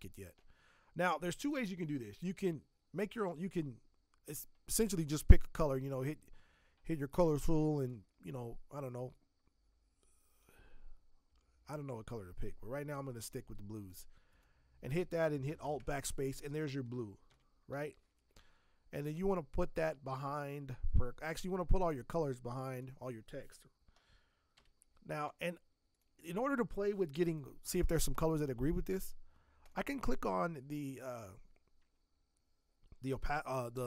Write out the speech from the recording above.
it yet. Now, there's 2 ways you can do this. You can make your own. You can essentially just pick a color. You know, hit your color tool, and you know, I don't know what color to pick. But right now, I'm going to stick with the blues, and hit that, and hit Alt backspace, and there's your blue, right? And then you want to put that behind. Actually, you want to put all your colors behind all your text. Now, and in order to play with see if there's some colors that agree with this, I can click on the